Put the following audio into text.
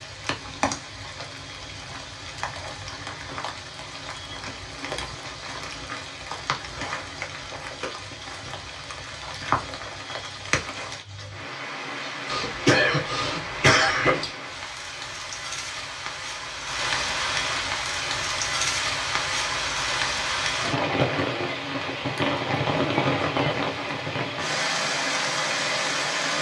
(no speech)